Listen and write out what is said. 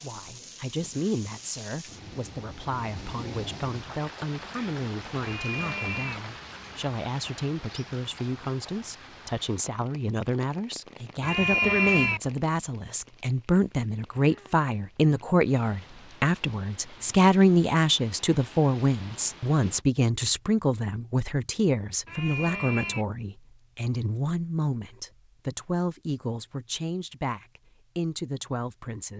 "Why, I just mean that, sir," was the reply, upon which Gaunt felt uncommonly inclined to knock him down. "Shall I ascertain particulars for you, Constance, touching salary and other matters?" They gathered up the remains of the basilisk and burnt them in a great fire in the courtyard. Afterwards, scattering the ashes to the four winds, once began to sprinkle them with her tears from the lacrimatory, and in one moment the 12 eagles were changed back into the 12 princes.